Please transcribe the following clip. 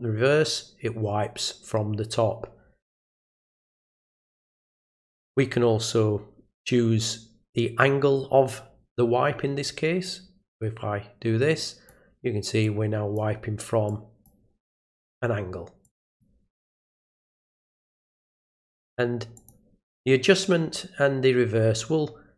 The reverse, it wipes from the top. We can also choose the angle of the wipe in this case. If I do this, you can see we're now wiping from an angle. And the adjustment and the reverse will